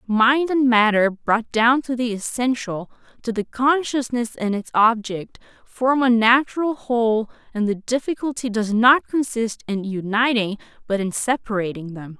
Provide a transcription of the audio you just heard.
Mind and matter, brought down to the essential, to the consciousness and its object, form a natural whole, and the difficulty does not consist in uniting, but in separating them.